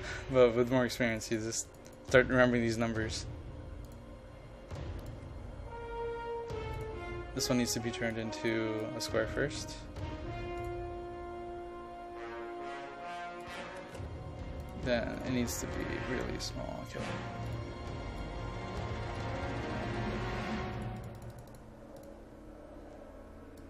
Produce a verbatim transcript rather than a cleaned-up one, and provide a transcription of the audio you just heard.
But with more experience, you just start remembering these numbers. This one needs to be turned into a square first. Then it needs to be really small. Okay.